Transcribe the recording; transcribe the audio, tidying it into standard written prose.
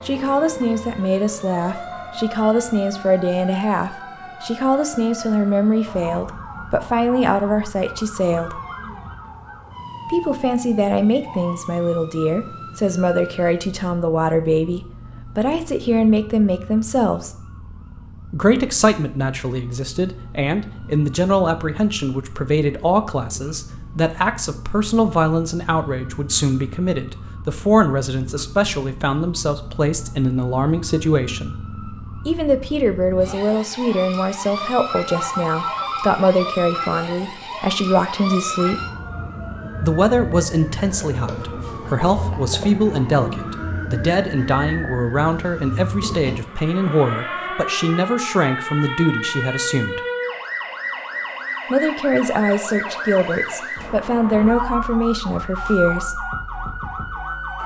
She called us names that made us laugh. She called us names for a day and a half. She called us names till her memory failed, but finally out of our sight she sailed. People fancy that I make things, my little dear, says Mother Carey to Tom the water baby, but I sit here and make themselves. Great excitement naturally existed, and, in the general apprehension which pervaded all classes, that acts of personal violence and outrage would soon be committed, the foreign residents especially found themselves placed in an alarming situation. Even the Peter bird was a little sweeter and more self-helpful just now, thought Mother Carey fondly, as she rocked him to sleep. The weather was intensely hot. Her health was feeble and delicate. The dead and dying were around her in every stage of pain and horror, but she never shrank from the duty she had assumed. Mother Carey's eyes searched Gilbert's, but found there no confirmation of her fears.